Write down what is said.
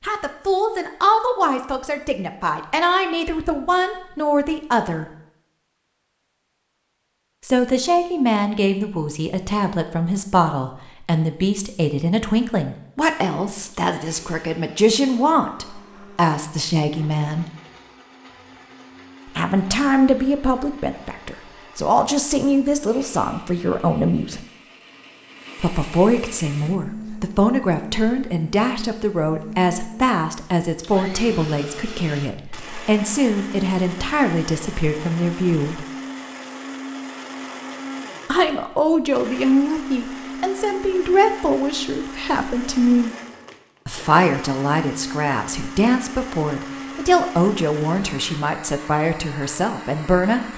How the fools and all the wise folks are dignified, and I neither the one nor the other." So the Shaggy Man gave the Woozy a tablet from his bottle, and the beast ate it in a twinkling. "What else does this crooked magician want?" asked the Shaggy Man. "Haven't time to be a public benefactor, so I'll just sing you this little song for your own amusement." But before he could say more, the phonograph turned and dashed up the road as fast as its 4 table legs could carry it, and soon it had entirely disappeared from their view. "I'm Ojo the Unlucky, and something dreadful was sure to happen to me." The fire delighted Scraps, who danced before it, until Ojo warned her she might set fire to herself and burn up.